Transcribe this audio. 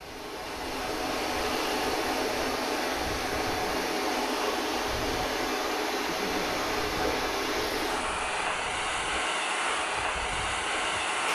(no speech)